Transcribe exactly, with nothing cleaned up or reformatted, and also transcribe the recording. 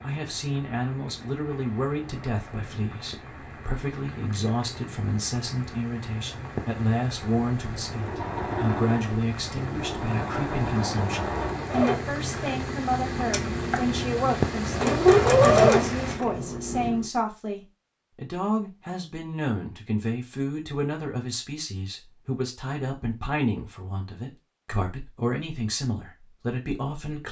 I have seen animals literally worried to death by fleas, perfectly exhausted from incessant irritation, at last worn to a skeleton, and gradually extinguished by a creeping consumption. And the first thing the mother heard when she awoke from sleep was Leslie's voice saying softly, "A dog has been known to convey food to another of his species who was tied up and pining for want of it, carpet, or anything similar, let it be often